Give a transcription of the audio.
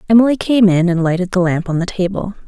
Emily came in and lighted the lamp on the table.